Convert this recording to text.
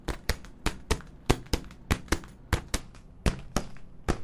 (no speech)